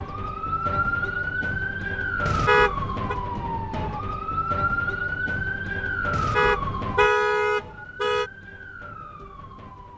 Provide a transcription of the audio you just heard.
(no speech)